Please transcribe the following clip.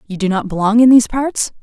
You do not belong in these parts?